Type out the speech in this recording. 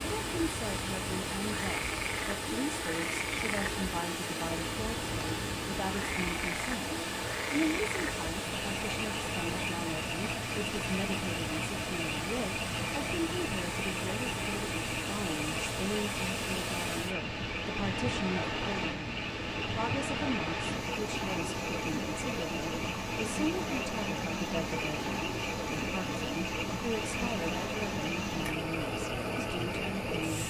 Captain said had been unjust, that police birds should have combined to divide a forest without its own consent. In recent times, the partition of Spanish non-residence, which was meditated in 1688, has been compared to the greatest political crime Spain's history had on Europe, the partition of Poland. The progress of the monks, which was quickly considerable, is somewhat retarded by the death of their partisan, who expired after a reign of 9 years, was due to an opinion